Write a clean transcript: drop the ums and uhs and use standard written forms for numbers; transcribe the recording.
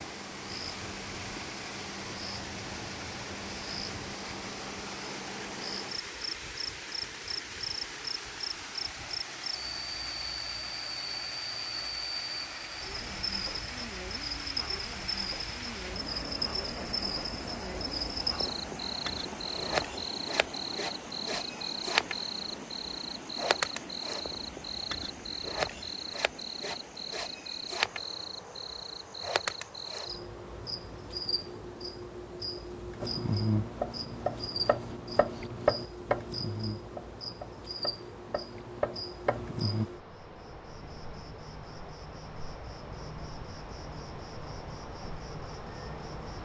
(no speech)